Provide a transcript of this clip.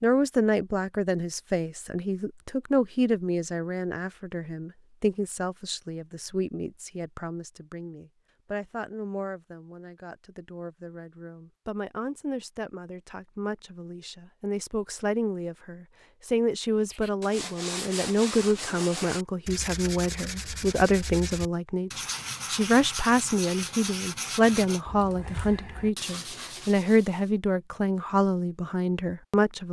Nor was the night blacker than his face, and he took no heed of me as I ran after him, thinking selfishly of the sweetmeats he had promised to bring me. But I thought no more of them when I got to the door of the Red Room. But my aunts and their stepmother talked much of Alicia, and they spoke slightingly of her, saying that she was but a light woman, and that no good would come of my Uncle Hugh's having wed her, with other things of a like nature. She rushed past me unheeding and fled down the hall like a hunted creature, and I heard the heavy door clang hollowly behind her. Much of